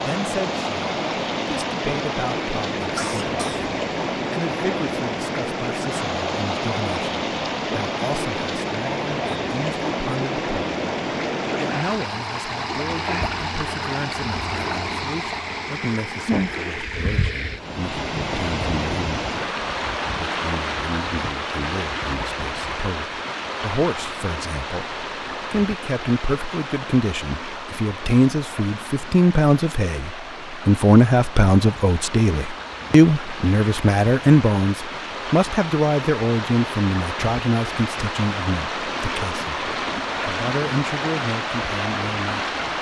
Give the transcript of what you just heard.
Then said she, this debate about politics is important, and is vigorously discussed by Cicero in his Divination. Thou also hast long and earnestly pondered the problem, yet no one has had diligence and perseverance enough to find a solution. Nothing necessary for respiration, much of the time from the human which only one human can live in the space supposed. A horse, for example, can be kept in perfectly good condition if he obtains as food 15 pounds of hay and 4.5 pounds of oats daily. Nervous matter and bones must have derived their origin from the nitrogenized constituent of milk, the casein. The butter and sugar of milk contain no nitrogen.